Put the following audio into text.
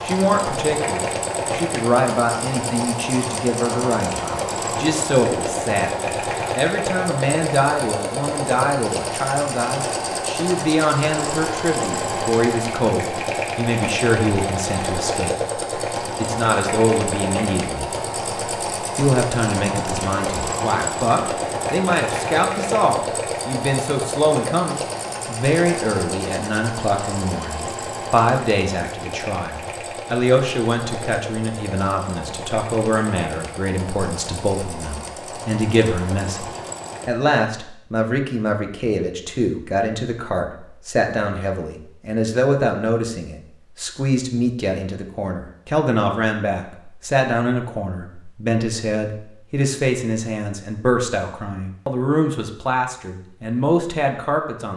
She weren't particular. She could write about anything you choose to give her to write about, just so it was sad. Every time a man died, or a woman died, or a child died, she would be on hand with her tribute before he was cold. You may be sure he will consent to escape. It's not as though it would be immediately. He will have time to make up his mind to it. Why, Buck, they might have scalped us all. You've been so slow in coming. Very early at 9 o'clock in the morning, 5 days after the trial, Alyosha went to Katerina Ivanovna's to talk over a matter of great importance to both of them, and to give her a message. At last, Mavriky Mavrikyevich, too, got into the cart, sat down heavily, and as though without noticing it, squeezed Mitya into the corner. Kelganov ran back, sat down in a corner, bent his head, hid his face in his hands, and burst out crying. All the rooms was plastered, and most had carpets on